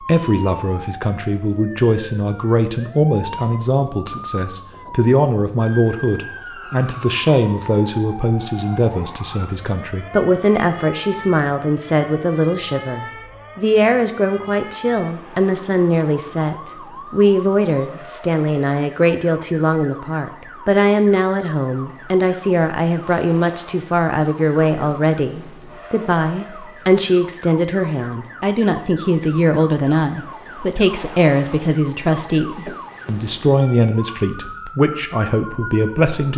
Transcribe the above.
Every lover of his country will rejoice in our great and almost unexampled success, to the honour of my Lord Hood, and to the shame of those who opposed his endeavours to serve his country." But with an effort she smiled and said with a little shiver, "The air has grown quite chill, and the sun nearly set. We loitered, Stanley and I, a great deal too long in the park. But I am now at home, and I fear I have brought you much too far out of your way already. Goodbye." And she extended her hand. "I do not think he is a year older than I, but takes airs because he's a trustee." "In destroying the enemy's fleet, which I hope will be a blessing to